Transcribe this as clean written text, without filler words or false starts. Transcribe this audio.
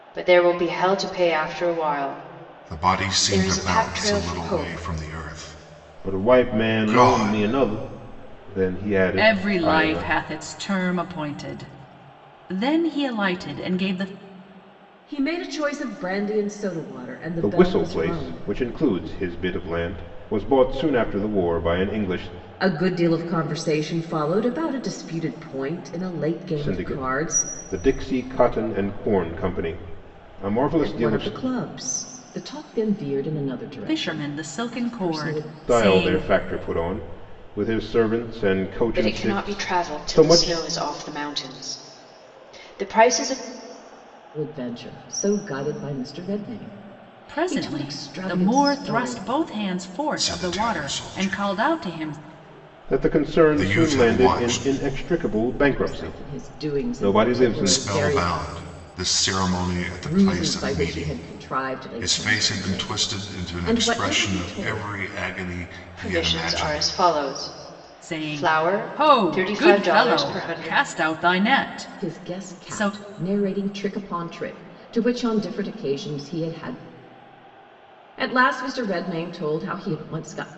but there will be hell to pay after a while. The bodies seem to bounce a little way from the earth. But a white man loaned me another. Then he added, "Every life hath its term appointed." Then he alighted and gave the... He made a choice of brandy and soda water, and the Whistle Place, which includes his bit of land, was bought soon after the war by an English... A good deal of conversation followed about a disputed point in a late game syndicate of cards. The Dixie Cotton and Corn Company. A marvelous deal of the clubs. The talk then veered in another direction. Fisherman, the silken cord. Style their factor put on, with his servants and coach and six. But it cannot be travelled till the snow is off the mountains. The prices of... adventure, so guided by Mr. Redmayne. Presently, the Moor thrust both hands forth of the water and called out to him that the concern soon landed in inextricable bankruptcy. Nobody lives in spellbound. This ceremony at the place of the meeting. His face had been twisted into an expression of every agony he had imagined. Conditions are as follows. Saying, flour, ho, $35 per 100. Cast out thy net. His guest cat, narrating trick upon trick, to which on different occasions he had had. At last Mr. Redmayne told how he had once got